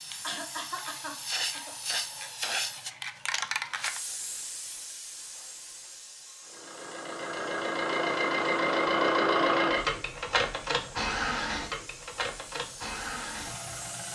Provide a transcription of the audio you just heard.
(no speech)